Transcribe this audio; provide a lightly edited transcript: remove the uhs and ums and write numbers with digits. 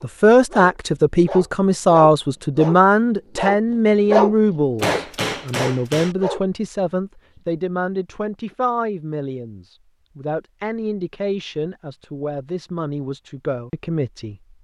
The first act of the People's Commissars was to demand 10 million rubles, and on November the 27th they demanded 25 millions, without any indication as to where this money was to go. The committee